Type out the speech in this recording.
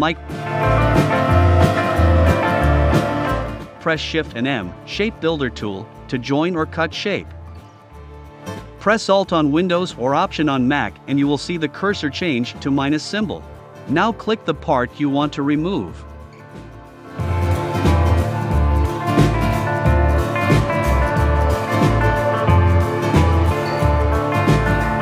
Press Shift and M, Shape Builder tool, to join or cut shape. Press Alt on Windows or Option on Mac and you will see the cursor change to minus symbol. Now click the part you want to remove.